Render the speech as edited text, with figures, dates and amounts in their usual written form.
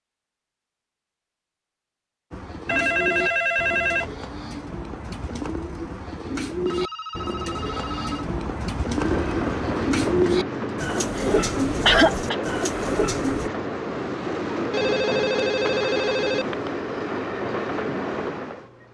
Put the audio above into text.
(no speech)